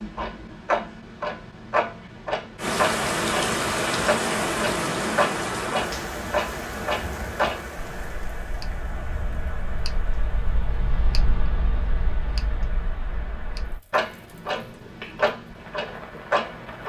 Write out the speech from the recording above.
(no speech)